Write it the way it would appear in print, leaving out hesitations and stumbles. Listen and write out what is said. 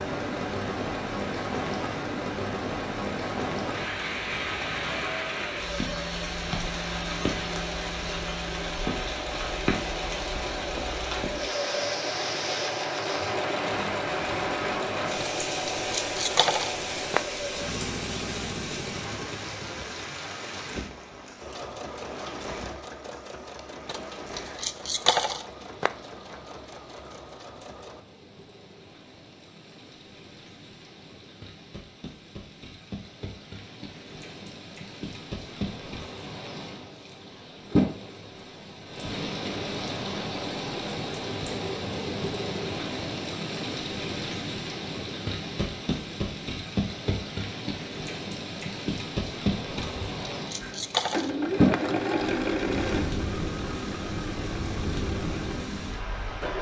(no speech)